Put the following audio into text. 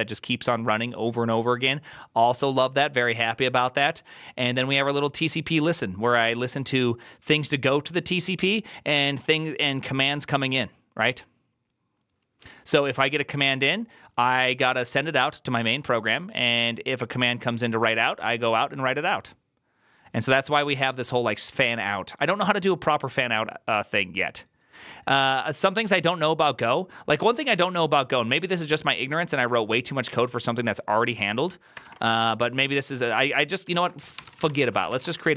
that just keeps on running over and over again. Also love that. Very happy about that. And then we have our little TCP listen, where I listen to things to go to the TCP and things and commands coming in, right? So if I get a command in, I got to send it out to my main program. And if a command comes in to write out, I go out and write it out. And so that's why we have this whole like fan out. I don't know how to do a proper fan out thing yet. Some things I don't know about Go. Like one thing I don't know about Go, and maybe this is just my ignorance and I wrote way too much code for something that's already handled. But maybe this is, I just, you know what, forget about it. Let's just create